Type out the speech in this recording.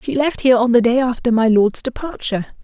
She left here on the day after my lord's departure.